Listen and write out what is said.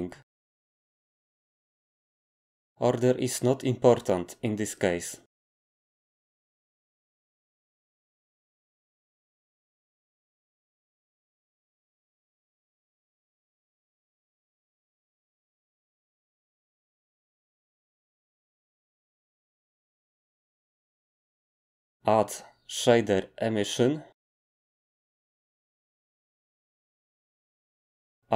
Order is not important in this case. Add shader emission.